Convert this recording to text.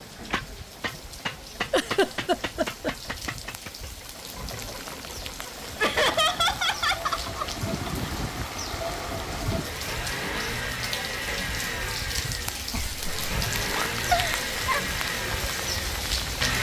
(no speech)